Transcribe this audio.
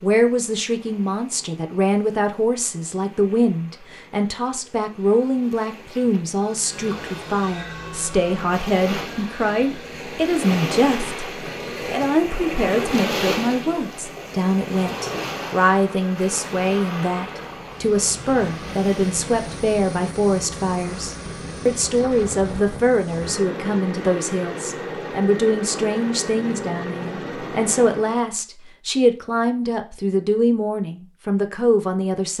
Where was the shrieking monster that ran without horses like the wind, and tossed back rolling black plumes all streaked with fire? "Stay, hothead," he cried. "It is no jest, and I am prepared to make good my words." Down it went, writhing this way and that, to a spur that had been swept bare by forest fires. I heard stories of the foreigners who had come into those hills, and were doing strange things down there, and so at last she had climbed up through the dewy morning from the cove on the other side.